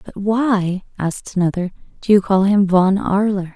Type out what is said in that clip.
"But why," asked another, "do you call him Von Arler?"